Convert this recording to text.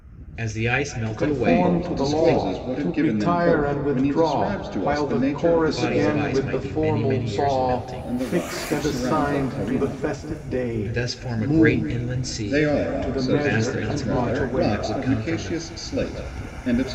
As the ice melted away, to the law, to retire and withdraw, while the chorus again with the formal saw, fixed and assigned to the festive day, thus form a great inland sea. They are, to the measure and march away of Acacius slate, and of